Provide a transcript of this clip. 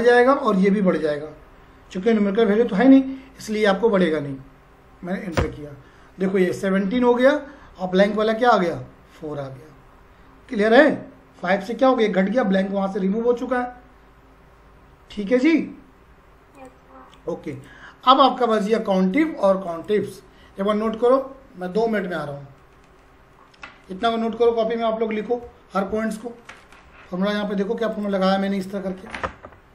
जाएगा और ये भी बढ़ जाएगा। चूंकि न्यूमेरिकल वैल्यू तो है नहीं इसलिए आपको बढ़ेगा नहीं। मैंने एंटर किया, देखो ये 17 हो गया और ब्लैंक वाला क्या आ गया 4 आ गया। क्लियर है? 5 से क्या हो गया, घट गया, ब्लैंक वहां से रिमूव हो चुका है। ठीक है जी, ओके। अब आपका बच गया काउंटिव और काउंटिव्स। एक बार नोट करो, मैं 2 मिनट में आ रहा हूं। इतना को नोट करो, कॉपी में आप लोग लिखो हर पॉइंट्स को। फॉर्मूला यहाँ पे देखो क्या फॉर्मूला लगाया मैंने इस तरह करके।